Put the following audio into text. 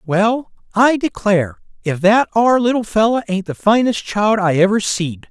Well, I declare, if that our little fella ain't the finest child I ever seed.